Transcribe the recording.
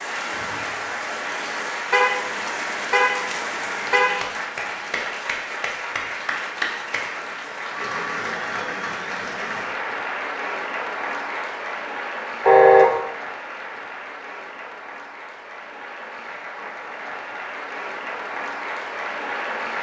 (no speech)